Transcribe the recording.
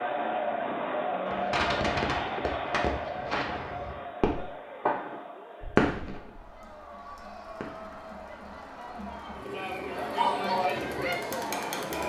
(no speech)